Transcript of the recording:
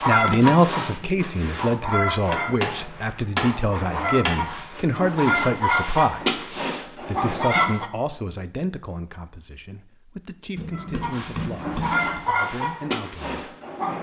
Now, the analysis of casein has led to the result which, after the details I have given, can hardly excite your surprise, that this substance also is identical in composition with the chief constituents of blood, fibrine and albumin.